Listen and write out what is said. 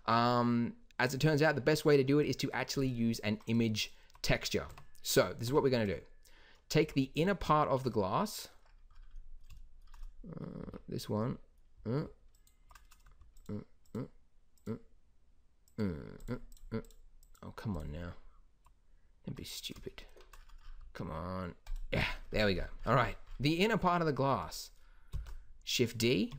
As it turns out, the best way to do it is to actually use an image texture. So this is what we're going to do. Take the inner part of the glass, this one, oh, come on now. Don't be stupid. Come on. Yeah, there we go. All right. The inner part of the glass. Shift D.